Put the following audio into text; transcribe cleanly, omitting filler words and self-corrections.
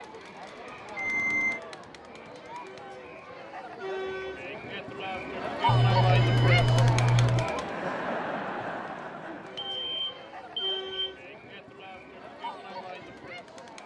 (no speech)